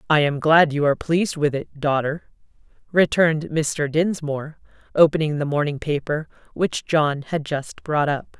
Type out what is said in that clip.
"I am glad you are pleased with it, daughter," returned Mr. Dinsmore, opening the morning paper which John had just brought up.